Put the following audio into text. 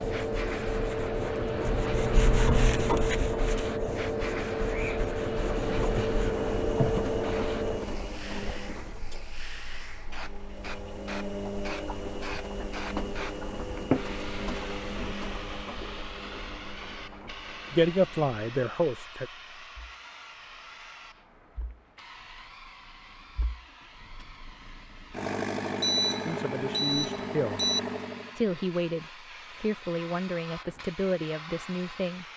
Getting a fly, their host had of a disused hill. Still he waited, fearfully wondering at the stability of this new thing.